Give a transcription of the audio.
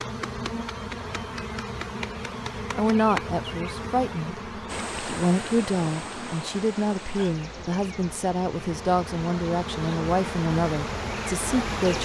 and were not at first frightened. But when it grew dark, and she did not appear, the husband set out with his dogs in one direction and the wife in another, to seek their